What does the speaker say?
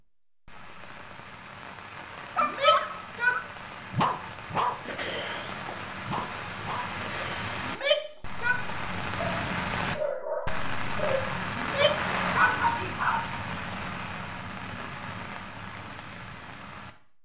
(no speech)